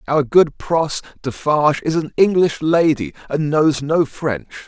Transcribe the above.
Our good Pross Defarge is an English lady, and knows no French.